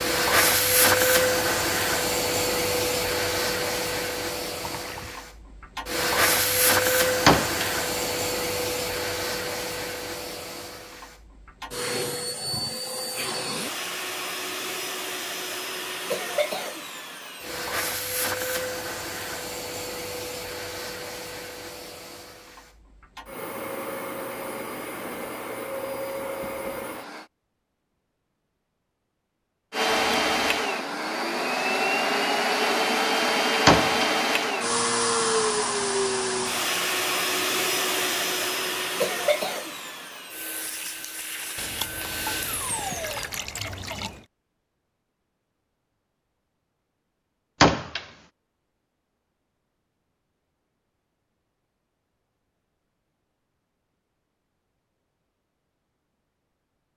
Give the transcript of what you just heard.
(no speech)